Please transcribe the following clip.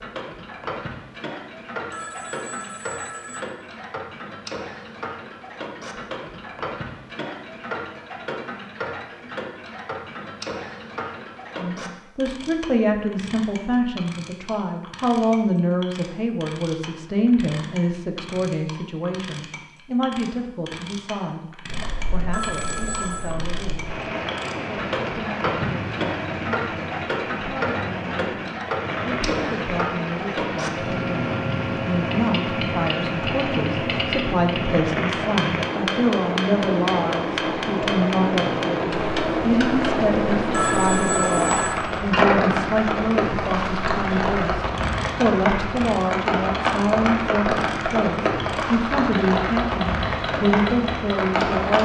It was quickly after the simple fashions of the tribe how long the nerves of Hayward would have sustained him in this extraordinary situation. It might be difficult to decide, or happily, he soon found it in. Fires and torches supplied the place with sun. Huron never lies between non-life. Eating steadiness beside the wall, and bore a slight load across his tiny wrist, or left the lodge in that silent, fortress place, in front of the encampment, where the big fairies were